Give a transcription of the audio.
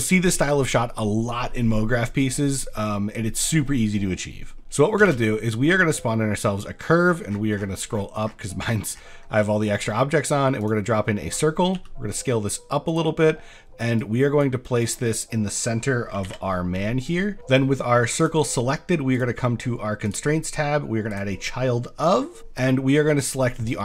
See this style of shot a lot in MoGraph pieces, and it's super easy to achieve. So what we're going to do is we are going to spawn in ourselves a curve, and we are going to scroll up because I have all the extra objects on, and we're going to drop in a circle. We're going to scale this up a little bit, and we are going to place this in the center of our man here. Then with our circle selected, we're going to come to our constraints tab. We're going to add a child of, and we are going to select the